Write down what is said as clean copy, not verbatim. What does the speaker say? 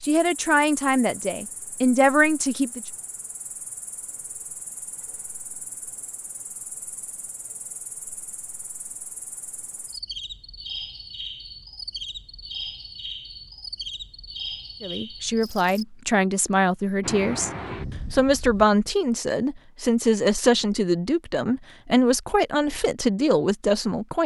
She had a trying time that day, endeavoring to keep the she replied, trying to smile through her tears. So Mr. Bonteen said, since his accession to the dukedom, and was quite unfit to deal with decimal coins.